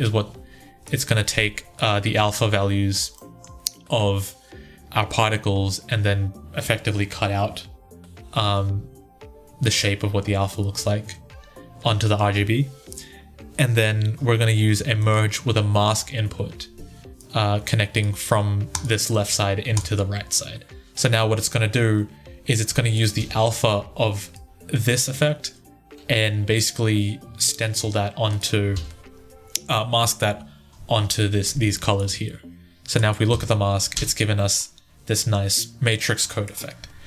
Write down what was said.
is what it's going to take the alpha values of our particles and then effectively cut out the shape of what the alpha looks like onto the RGB. And then we're going to use a merge with a mask input connecting from this left side into the right side. So now what it's going to do is it's going to use the alpha of this effect and basically stencil that onto, mask that onto these colors here. So now if we look at the mask, it's given us this nice matrix code effect.